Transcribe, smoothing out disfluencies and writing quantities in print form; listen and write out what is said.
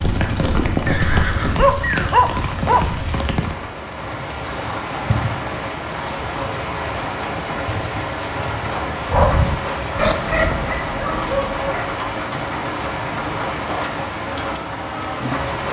(no speech)